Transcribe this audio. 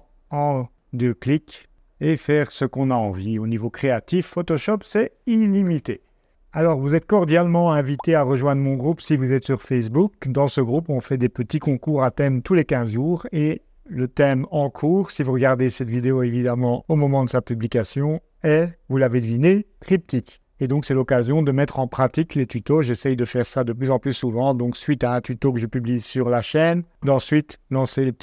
en 2 clics et faire ce qu'on a envie. Au niveau créatif, Photoshop, c'est illimité. Alors, vous êtes cordialement invité à rejoindre mon groupe si vous êtes sur Facebook. Dans ce groupe, on fait des petits concours à thème tous les 15 jours et le thème en cours, si vous regardez cette vidéo évidemment au moment de sa publication, est, vous l'avez deviné, triptyque. Et donc, c'est l'occasion de mettre en pratique les tutos. J'essaye de faire ça de plus en plus souvent. Donc, suite à un tuto que je publie sur la chaîne, d'ensuite lancer les petits